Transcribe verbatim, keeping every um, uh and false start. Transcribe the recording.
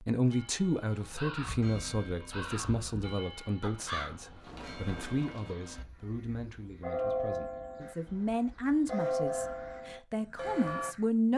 In only two out of thirty female subjects was this muscle developed on both sides, but in three others, the rudimentary ligament was present. Of men and matters. Their comments were no